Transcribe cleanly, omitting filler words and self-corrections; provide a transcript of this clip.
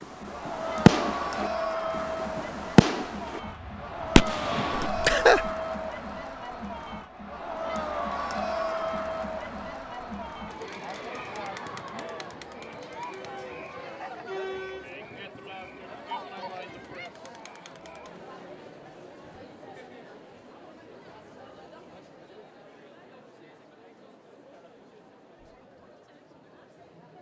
(no speech)